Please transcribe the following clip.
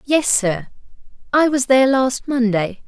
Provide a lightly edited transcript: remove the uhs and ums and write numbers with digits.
Yes, sir. I was there last Monday.